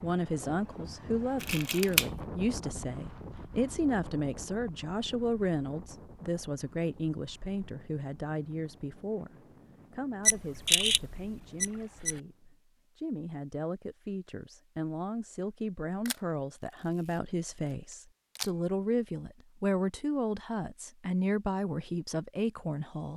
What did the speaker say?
One of his uncles, who loved him dearly, used to say, "It's enough to make Sir Joshua Reynolds," this was a great English painter who had died years before, come out of his grave to paint Jimmy asleep. Jimmy had delicate features and long silky brown curls that hung about his face. A little rivulet, where were 2 old huts, and nearby were heaps of acorn hulls.